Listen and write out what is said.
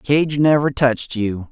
Cage never touched you.